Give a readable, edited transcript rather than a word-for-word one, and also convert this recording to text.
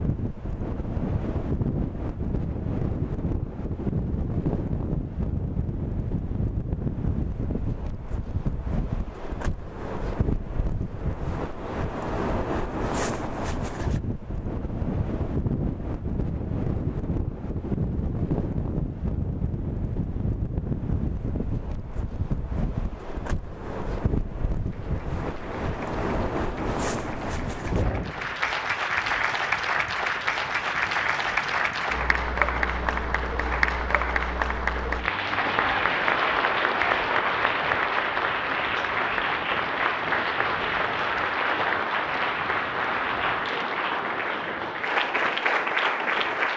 (no speech)